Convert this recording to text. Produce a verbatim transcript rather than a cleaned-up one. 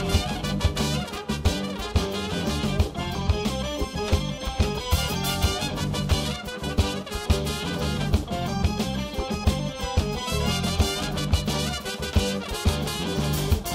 (no speech)